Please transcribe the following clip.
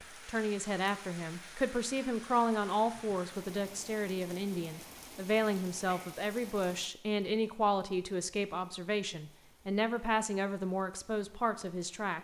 turning his head after him, could perceive him crawling on all fours with the dexterity of an Indian, availing himself of every bush and inequality to escape observation, and never passing over the more exposed parts of his track,